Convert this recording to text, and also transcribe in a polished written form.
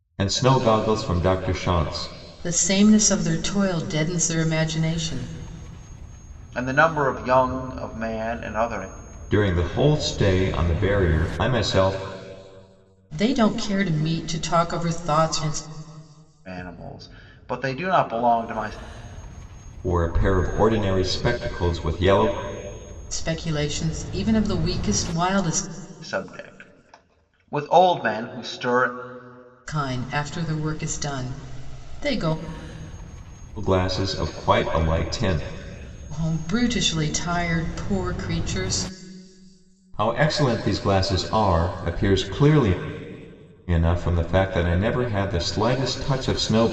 And snow goggles from Dr. Shantz. The sameness of their toil deadens their imagination. And the number of young, of man, and other. During the whole stay on the barrier, I myself. They don't care to meet, to talk over thoughts and animals, but they do not belong to my. Or a pair of ordinary spectacles with yellow speculations, even of the weakest, wildest subject. With old men who stir kind after the work is done. They go glasses of quite a light tint. Oh, brutishly tired, poor creatures. How excellent these glasses are appears clearly enough from the fact that I never had the slightest touch of snow